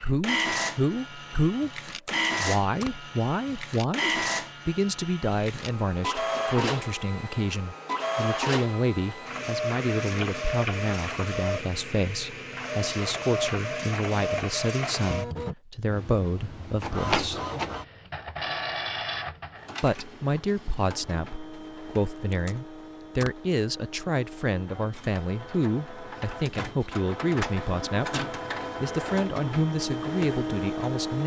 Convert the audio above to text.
Who? Why? Begins to be dyed and varnished for the interesting occasion. The mature young lady has mighty little need of powder now for her downcast face, as he escorts her in the light of the setting sun to their abode of bliss. "But, my dear Podsnap," quoth Veneering, "there is a tried friend of our family who, I think and hope you will agree with me, Podsnap, is the friend on whom this agreeable duty almost